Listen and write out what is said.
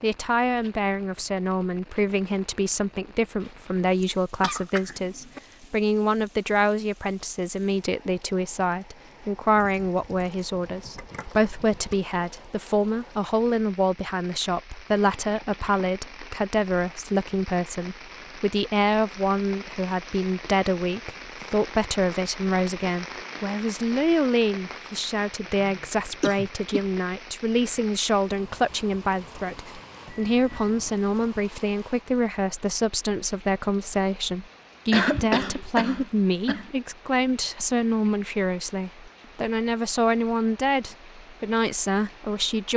the attire and bearing of Sir Norman proving him to be something different from their usual class of visitors, bringing one of the drowsy apprentices immediately to his side, inquiring what were his orders. Both were to be had, the former a hole in the wall behind the shop, the latter a pallid, cadaverous-looking person, with the air of one who had been dead a week, thought better of it and rose again. "Where is Leoline?" he shouted the exasperated young knight, releasing his shoulder and clutching him by the throat. And hereupon Sir Norman briefly and quickly rehearsed the substance of their conversation. "Do you dare to play with me?" exclaimed Sir Norman furiously. "Then I never saw anyone dead. Good night, sir. I wish you joy